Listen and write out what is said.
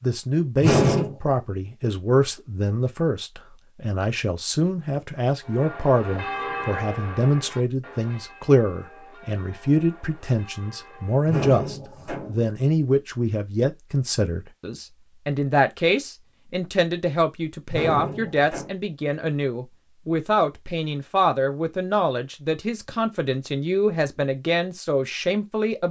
This new basis of property is worse than the first, and I shall soon have to ask your pardon for having demonstrated things clearer, and refuted pretensions more unjust than any which we have yet considered. And in that case, intended to help you to pay off your debts and begin anew, without paining father with the knowledge that his confidence in you has been again so shamefully